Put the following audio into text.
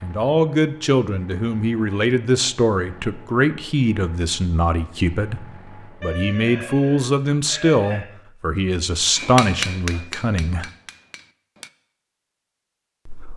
And all good children to whom he related this story took great heed of this naughty Cupid, but he made fools of them still, for he is astonishingly cunning.